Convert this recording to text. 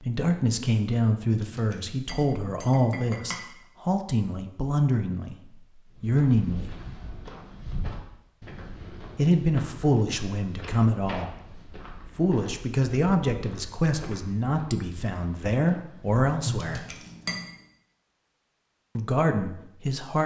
and darkness came down through the firs. He told her all this, haltingly, blunderingly, yearningly. It had been a foolish whim to come at all. Foolish because the object of his quest was not to be found there or elsewhere. The garden, his heart